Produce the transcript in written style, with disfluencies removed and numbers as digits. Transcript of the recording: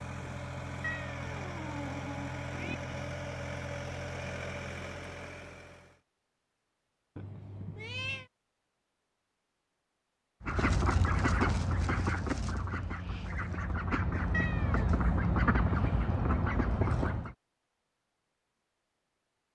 (no speech)